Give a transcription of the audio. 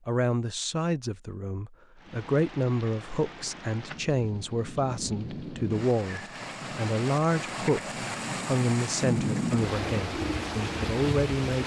Around the sides of the room, a great number of hooks and chains were fastened to the wall, and a large hook hung in the centre overhead. We had already made